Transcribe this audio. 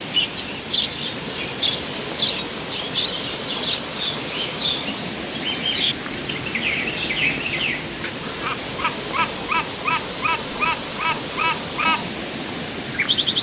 (no speech)